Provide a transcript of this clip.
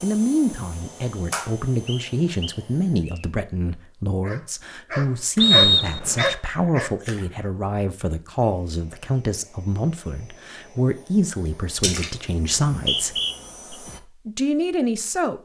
In the meantime, Edward opened negotiations with many of the Breton lords, who, seeing that such powerful aid had arrived for the cause of the Countess of Montfort, were easily persuaded to change sides. "Do you need any soap?"